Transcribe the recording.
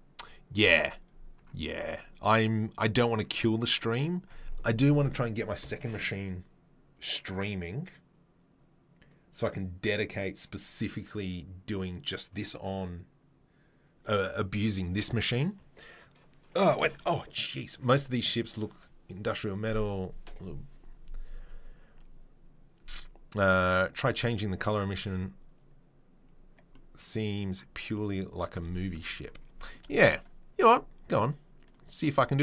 Yeah. I don't want to kill the stream. I do want to try and get my second machine streaming so I can dedicate specifically doing just this on abusing this machine. Oh, wait. Oh, jeez. Most of these ships look industrial metal. Try changing the color emission. Seems purely like a movie ship. Yeah. You know what? Go on. See if I can do it.